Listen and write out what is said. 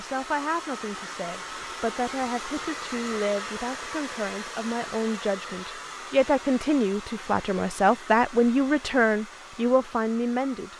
myself I have nothing to say, but that I have hitherto lived without the concurrence of my own judgment. Yet I continue to flatter myself that, when you return, you will find me mended.